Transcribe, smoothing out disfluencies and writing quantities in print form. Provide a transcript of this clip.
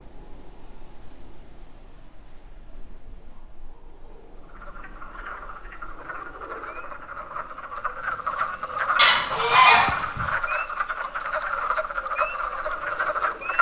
(no speech)